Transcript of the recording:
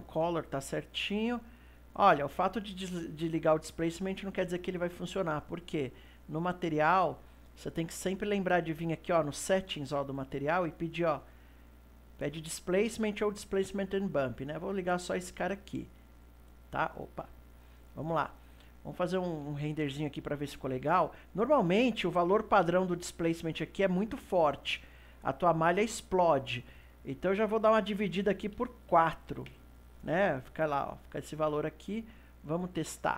color tá certinho. Olha, o fato de ligar o displacement não quer dizer que ele vai funcionar. Por quê? No material, você tem que sempre lembrar de vir aqui, ó, no settings, ó, do material e pedir, ó, pede displacement ou displacement and bump, né? Vou ligar só esse cara aqui, tá? Opa, vamos lá. Vamos fazer um renderzinho aqui para ver se ficou legal. Normalmente, o valor padrão do displacement aqui é muito forte. A tua malha explode. Então, eu já vou dar uma dividida aqui por 4. Né? Fica lá, ó, fica esse valor aqui. Vamos testar.